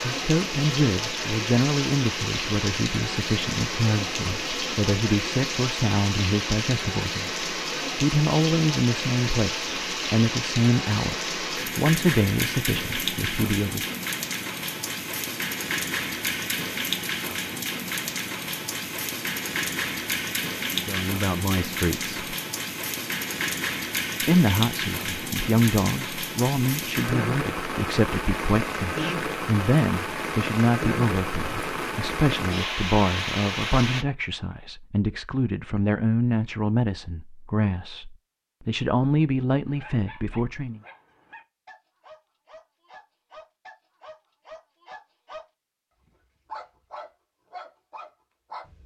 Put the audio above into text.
His coat and jib will generally indicate whether he be sufficiently cared for, whether he be sick or sound in his digestive organs. Feed him always in the same place, and at the same hour. Once a day is sufficient if he be over. Going about my streets. In the hot season, with young dogs, raw meat should be avoided, except it be quite fresh, and then they should not be overfed, especially if debarred of abundant exercise and excluded from their own natural medicine, grass. They should only be lightly fed before training.